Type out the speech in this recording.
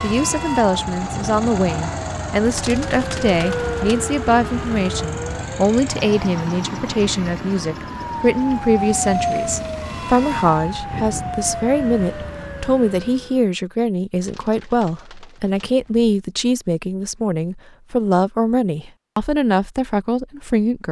The use of embellishments is on the wane, and the student of today needs the above information only to aid him in the interpretation of music written in previous centuries. Farmer Hodge has this very minute told me that he hears your granny isn't quite well, and I can't leave the cheese making this morning for love or money. Often enough the freckled and frequent girl